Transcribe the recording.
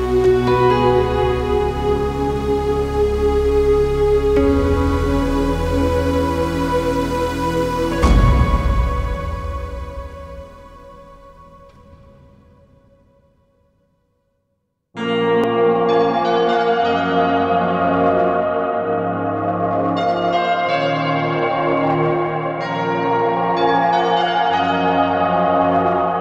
(no speech)